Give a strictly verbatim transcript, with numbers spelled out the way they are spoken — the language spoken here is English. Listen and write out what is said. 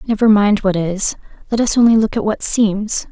Never mind what is. Let us only look at what seems.